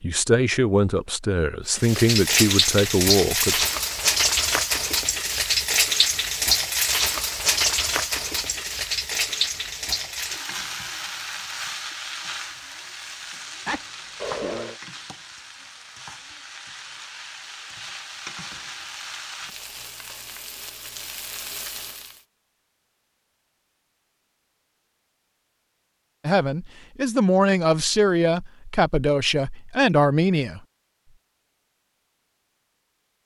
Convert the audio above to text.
Eustacia went upstairs, thinking that she would take a walk heaven is the morning of Syria, Cappadocia, and Armenia.